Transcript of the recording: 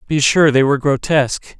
Be sure they were grotesque.